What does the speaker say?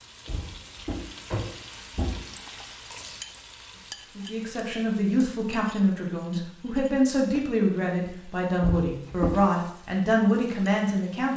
With the exception of the youthful captain of dragoons, who had been so deeply regretted by Dunwoodie, Bill brought, and Dunwoodie commands in the county,